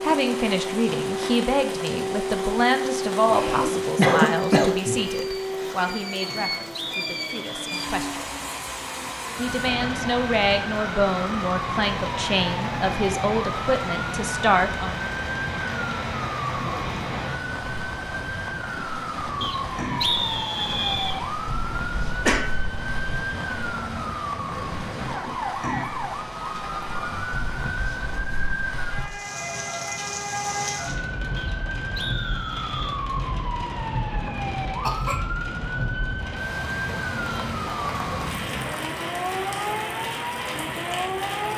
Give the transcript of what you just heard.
Having finished reading, he begged me, with the blandest of all possible smiles, to be seated, while he made reference to the treatise in question. He demands no rag nor bone nor clank of chain of his old equipment to start on.